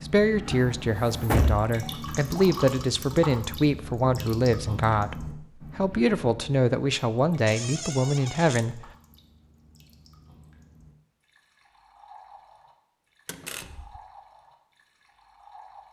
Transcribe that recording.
Spare your tears, dear husband and daughter. I believe that it is forbidden to weep for one who lives in God. How beautiful to know that we shall one day meet the woman in heaven.